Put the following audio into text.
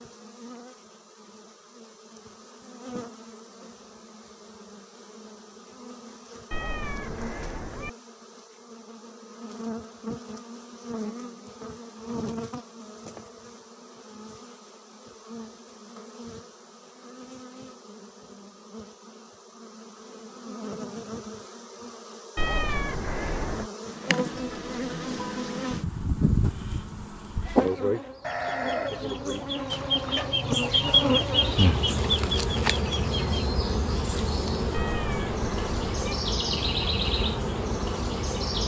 (no speech)